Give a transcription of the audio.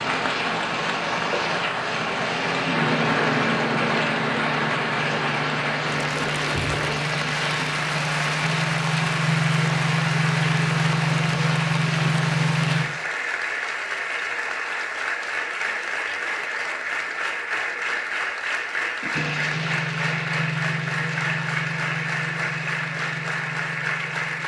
(no speech)